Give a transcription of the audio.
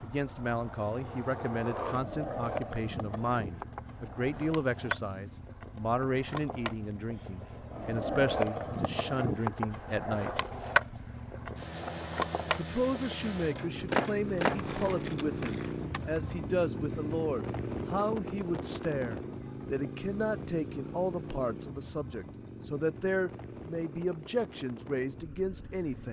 Against melancholy, he recommended constant occupation of mind, a great deal of exercise, moderation in eating and drinking, and especially to shun drinking at night. Suppose a shoemaker should claim an equality with him, as he does with a lord, how he would stare, that he cannot take in all the parts of a subject, so that there may be objections raised against anything.